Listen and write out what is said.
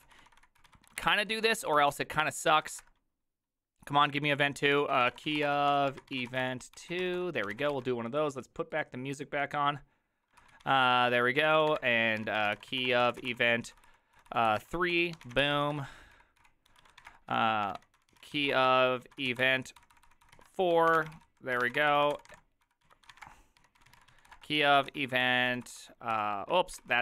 kind of do this, or else it kind of sucks. Come on, give me event 2. Key of event 2. There we go. We'll do one of those. Let's put back the music back on. There we go. And key of event 3. Boom. Key of event 4. There we go. Key of event. Oops.